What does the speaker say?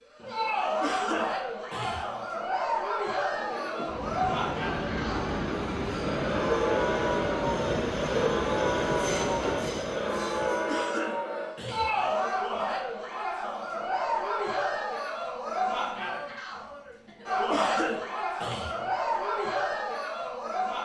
(no speech)